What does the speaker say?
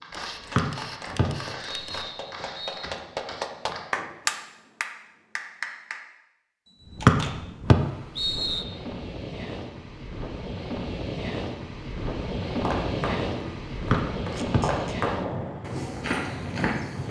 (no speech)